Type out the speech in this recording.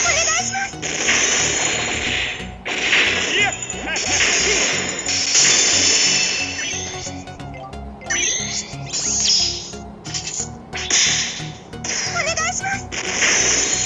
(no speech)